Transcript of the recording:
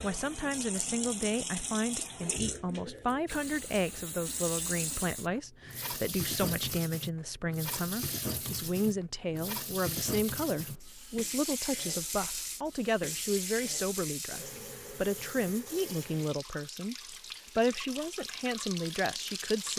Why, sometimes in a single day I find and eat almost 500 eggs of those little green plant lice that do so much damage in the spring and summer. His wings and tail were of the same color, with little touches of buff. Altogether, she was very soberly dressed, but a trim, neat-looking little person. But if she wasn't handsomely dressed, she could sing.